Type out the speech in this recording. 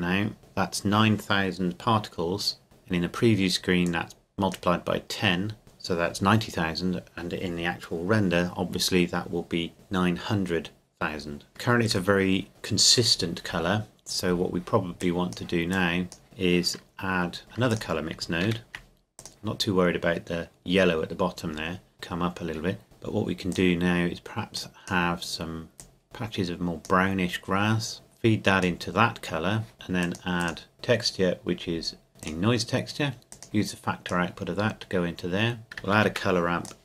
now, that's 9,000 particles, and in the preview screen that's multiplied by 10, so that's 90,000, and in the actual render obviously that will be 900,000. Currently it's a very consistent colour, so what we probably want to do now is add another colour mix node. I'm not too worried about the yellow at the bottom there, come up a little bit, but what we can do now is perhaps have some patches of more brownish grass, feed that into that colour, and then add texture, which is a noise texture. Use the factor output of that to go into there. We'll add a colour ramp